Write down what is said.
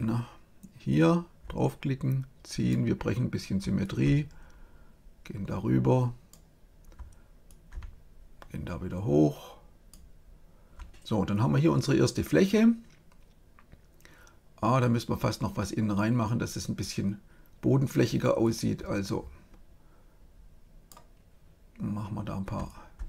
hier draufklicken, ziehen, wir brechen ein bisschen Symmetrie, gehen darüber, gehen da wieder hoch. So, dann haben wir hier unsere erste Fläche. Da müssen wir fast noch was innen rein machen, dass es ein bisschen bodenflächiger aussieht. Also machen wir da ein paar